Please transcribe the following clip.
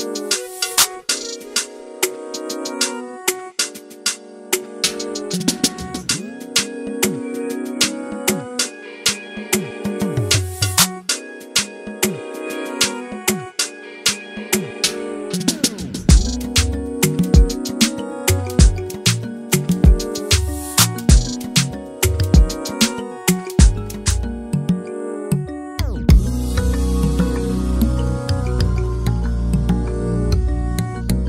(no speech)